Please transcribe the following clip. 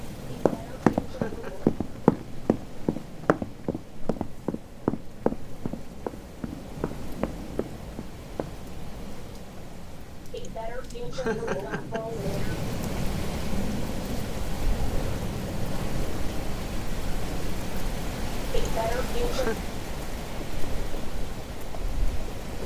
(no speech)